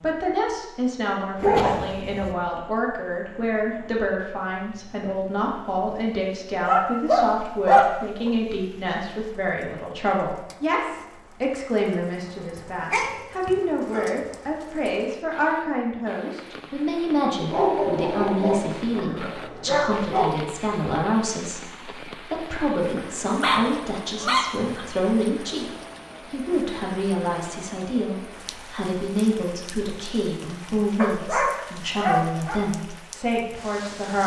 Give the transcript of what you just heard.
But the nest is now more frequently in a wild orchard, where the bird finds an old knotfall and digs down through the soft wood, making a deep nest with very little trouble. Yes, exclaimed the mischievous bat. Have you no words of praise for our kind host? We may imagine the uneasy feeling which a complicated scandal arouses, but probably some old duchesses were thrown in cheap. He would have realized his ideal had he been able to put a cave on 4 wheels and travel in them. Saint towards the